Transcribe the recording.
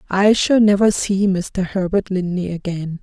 I shall never see Mr. Herbert Linley again.